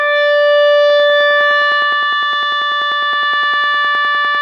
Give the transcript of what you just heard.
(no speech)